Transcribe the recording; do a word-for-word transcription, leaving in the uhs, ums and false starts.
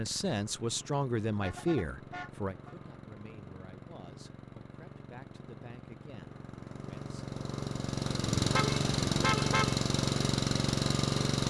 in a sense, was stronger than my fear, for I could not remain where I was, but crept back to the bank again, whence